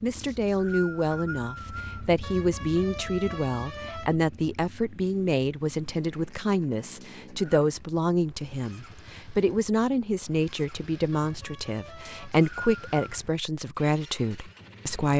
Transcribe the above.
Mr. Dale knew well enough that he was being treated well, and that the effort being made was intended with kindness to those belonging to him. But it was not in his nature to be demonstrative and quick at expressions of gratitude. Squire